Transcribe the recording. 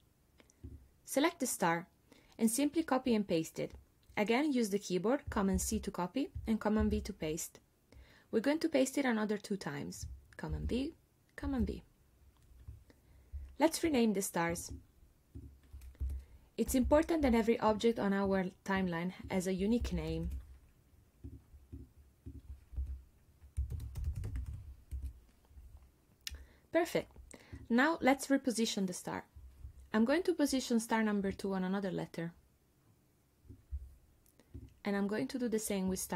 Select the star and simply copy and paste it. Again, use the keyboard, Command C to copy and Command V to paste. We're going to paste it another 2 times. Command V, Command V. Let's rename the stars. It's important that every object on our timeline has a unique name. Perfect. Now let's reposition the star. I'm going to position star number 2 on another letter. And I'm going to do the same with star